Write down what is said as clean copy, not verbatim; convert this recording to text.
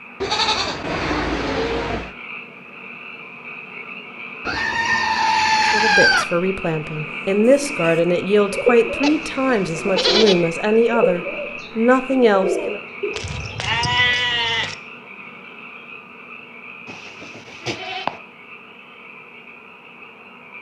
Bits for replanting. In this garden it yields quite 3 times as much bloom as any other. Nothing else can...